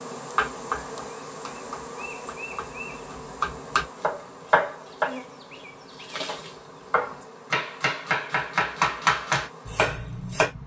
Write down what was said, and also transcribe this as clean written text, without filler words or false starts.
Iya.